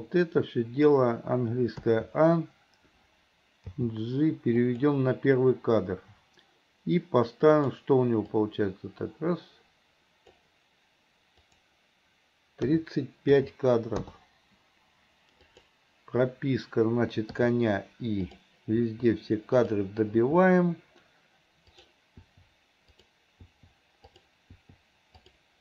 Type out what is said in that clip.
Вот это все дело английское А, G переведем на первый кадр. И поставим, что у него получается. Так, раз. 35 кадров. Прописка, значит, коня и везде все кадры добиваем.